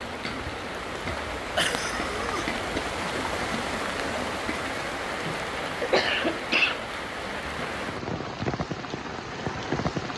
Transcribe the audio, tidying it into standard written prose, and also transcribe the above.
(no speech)